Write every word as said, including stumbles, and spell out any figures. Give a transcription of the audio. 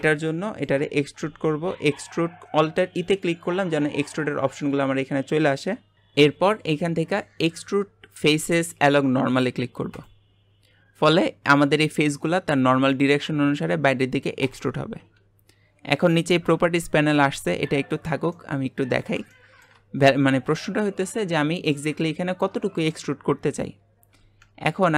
এটার জন্য এটারে এক্সট্রুড করব এক্সট্রুড অল্টার ইতে ক্লিক করলাম যেন এক্সট্রুডের অপশনগুলো আমার এখানে চলে আসে এরপর এখান থেকে এক্সট্রুড ফেসেস অ্যালং নরমালে ক্লিক করব ফলে আমাদের এই ফেসগুলো তার নরমাল ডিরেকশন অনুসারে বাইরের দিকে এক্সট্রুড হবে এখন নিচে প্রপার্টিজ প্যানেল আসছে এটা একটু থাকুক আমি একটু দেখাই মানে প্রশ্নটা হইতেছে যে আমি এক্স্যাক্টলি এখানে কতটুকু এক্সট্রুড করতে চাই এখন